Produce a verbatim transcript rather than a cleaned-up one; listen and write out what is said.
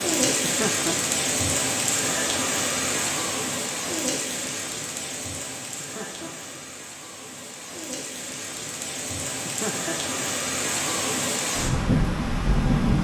Ha ha ha.